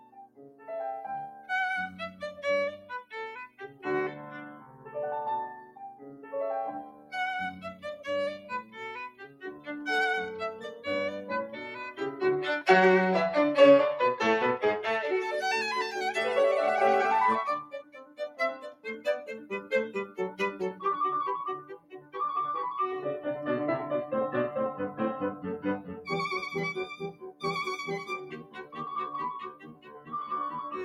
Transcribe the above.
(no speech)